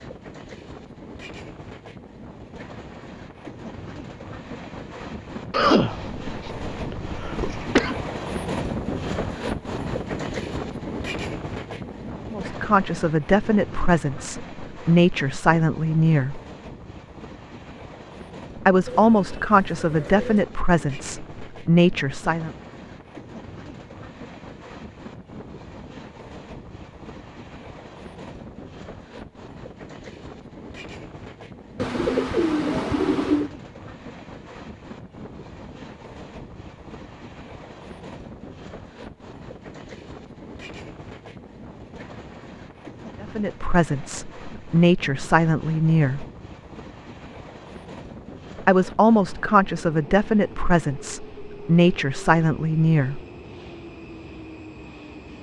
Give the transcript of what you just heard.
Almost conscious of a definite presence, nature silently near. I was almost conscious of a definite presence, nature silent. Definite presence, nature silently near. I was almost conscious of a definite presence, nature silently near.